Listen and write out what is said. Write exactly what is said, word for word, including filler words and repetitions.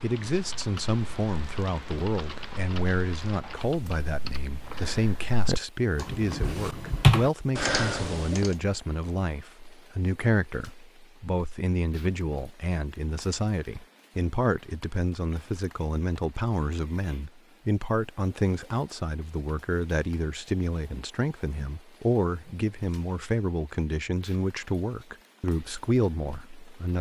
It exists in some form throughout the world, and where it is not called by that name, the same caste spirit is at work. Wealth makes possible a new adjustment of life, a new character, both in the individual and in the society. In part, it depends on the physical and mental powers of men. In part, on things outside of the worker that either stimulate and strengthen him, or give him more favorable conditions in which to work. Groups squealed more.